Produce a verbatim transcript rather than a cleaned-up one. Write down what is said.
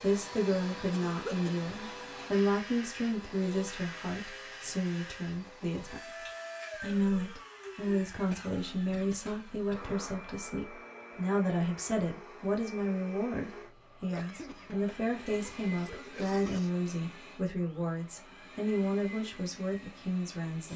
This the girl could not endure, and lacking strength to resist, her heart soon returned the attack. "I know it," in this consolation Mary softly wept herself to sleep. "Now that I have said it, what is my reward?" he asked, and the fair face came up, red and rosy with rewards, any one of which was worth a king's ransom.